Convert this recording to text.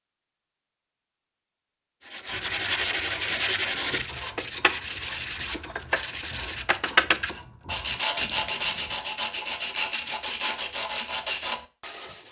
(no speech)